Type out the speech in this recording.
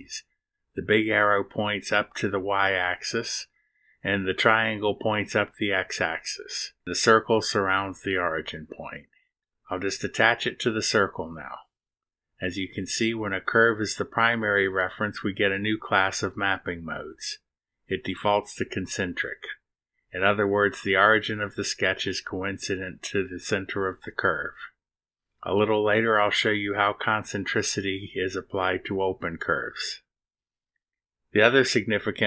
The big arrow points up to the y-axis, and the triangle points up the x-axis. The circle surrounds the origin point. I'll just attach it to the circle now. As you can see, when a curve is the primary reference, we get a new class of mapping modes. It defaults to concentric. In other words, the origin of the sketch is coincident to the center of the curve. A little later, I'll show you how concentricity is applied to open curves. The other significant